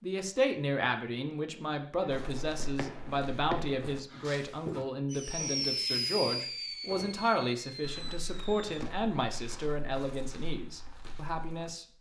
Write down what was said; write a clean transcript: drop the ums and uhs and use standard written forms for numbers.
The estate near Aberdeen, which my brother possesses by the bounty of his great-uncle independent of Sir George, was entirely sufficient to support him and my sister in elegance and ease. Happiness,